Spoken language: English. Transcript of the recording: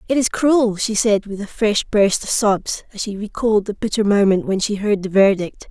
"It is cruel," she said with a fresh burst of sobs as she recalled the bitter moment when she heard the verdict.